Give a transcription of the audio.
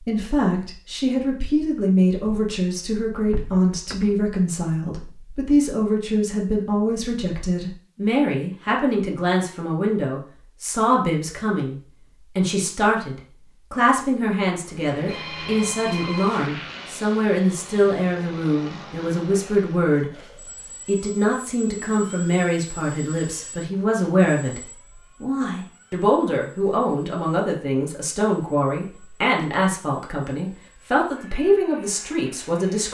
In fact, she had repeatedly made overtures to her great-aunt to be reconciled, but these overtures had been always rejected. Mary, happening to glance from a window, saw Bibbs coming, and she started, clasping her hands together in sudden alarm. Somewhere in the still air of the room there was a whispered word. It did not seem to come from Mary's parted lips, but he was aware of it. Why? De Boulder, who owned, among other things, a stone quarry and an asphalt company, felt that the paving of the streets was a disgrace.